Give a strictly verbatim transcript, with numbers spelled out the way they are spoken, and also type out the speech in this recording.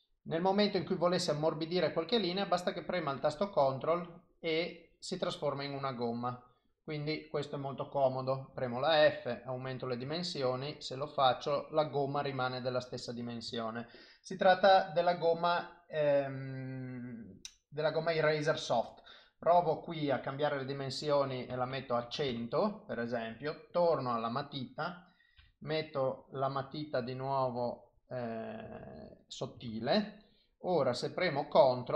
Nel momento in cui volesse ammorbidire qualche linea basta che prema il tasto control e si trasforma in una gomma. Quindi questo è molto comodo, premo la F, aumento le dimensioni, se lo faccio la gomma rimane della stessa dimensione. Si tratta della gomma, ehm, della gomma Eraser Soft. Provo qui a cambiare le dimensioni e la metto a cento per esempio, torno alla matita, metto la matita di nuovo eh, sottile, ora se premo CTRL